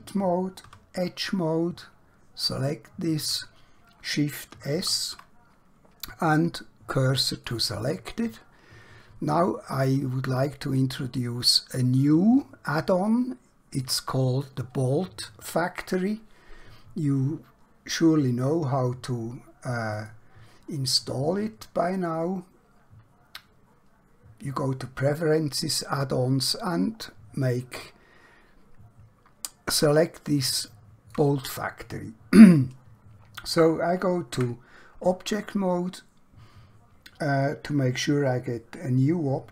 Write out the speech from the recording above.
mode, edge mode, select this, Shift S and cursor to selected. Now I would like to introduce a new add-on. It's called the Bolt Factory. You surely know how to install it by now. You go to Preferences, Add-ons and select this Bolt Factory. So I go to Object Mode to make sure I get a new object.